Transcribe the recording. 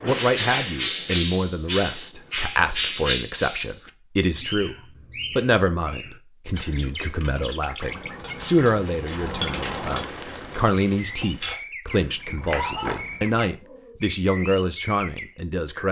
What right have you, any more than the rest, to ask for an exception? It is true. But never mind, continued Cucumetto, laughing. Sooner or later your turn will come. Carlini's teeth clenched convulsively. At night, this young girl is charming and does correct.